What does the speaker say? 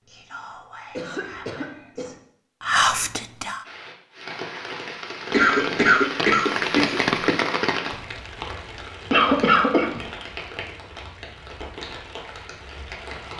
It always happens after dark.